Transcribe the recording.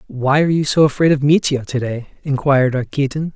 "Why are you so afraid of Mitya today?" inquired Rakitin.